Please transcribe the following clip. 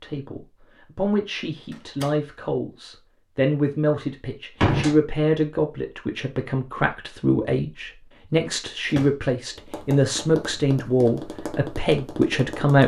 table, upon which she heaped live coals. Then with melted pitch she repaired a goblet which had become cracked through age. Next she replaced, in the smoke-stained wall, a peg which had come out